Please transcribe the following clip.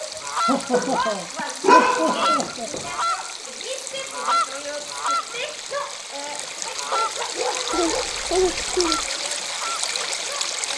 (no speech)